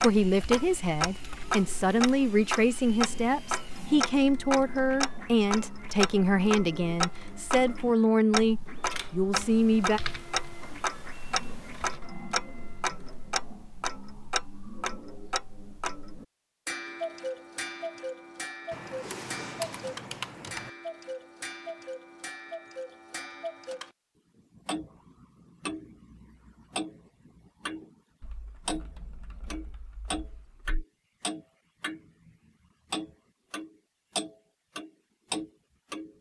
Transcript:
for he lifted his head, and suddenly retracing his steps, he came toward her and, taking her hand again, said forlornly, "You'll see me back."